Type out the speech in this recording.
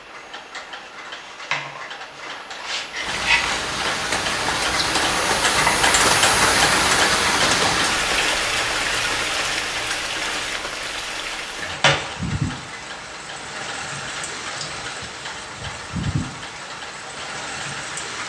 (no speech)